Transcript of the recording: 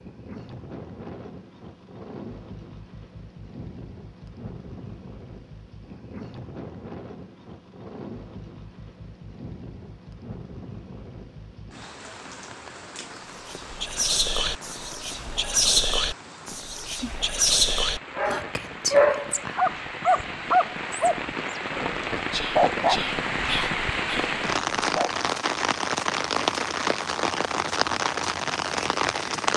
(no speech)